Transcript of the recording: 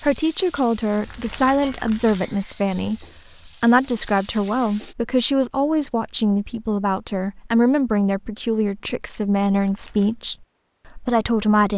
Her teacher called her the silent, observant Miss Fanny, and that described her well, because she was always watching the people about her and remembering their peculiar tricks of manner and speech. But I told him I didn't